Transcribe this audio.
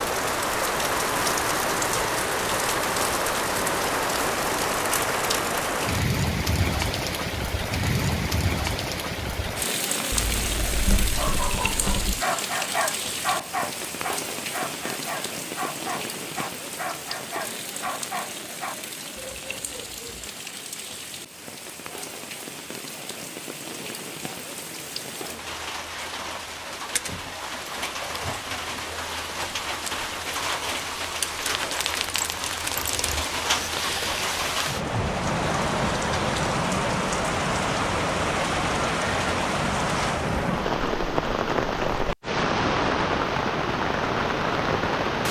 (no speech)